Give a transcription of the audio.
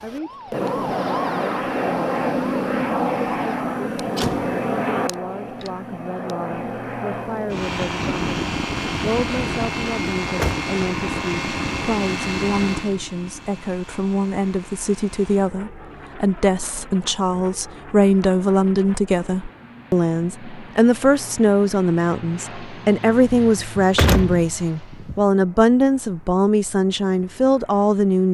I reached a large block of red lava where firewood was abundant. Rolled myself in my blanket and went to sleep. Cries and lamentations echoed from one end of the city to the other, and Death and Charles reigned over London together. Lands, and the first snows on the mountains, and everything was fresh and bracing, while an abundance of balmy sunshine filled all the new